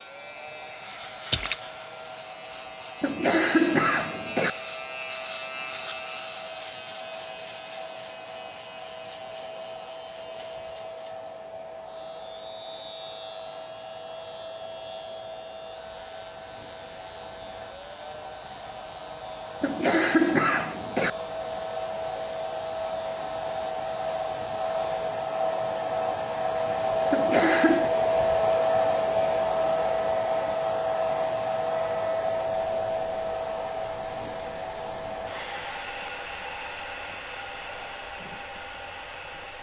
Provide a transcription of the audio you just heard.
(no speech)